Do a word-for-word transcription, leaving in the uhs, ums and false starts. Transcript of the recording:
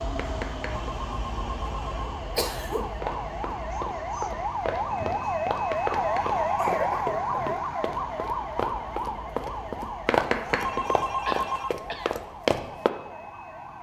(no speech)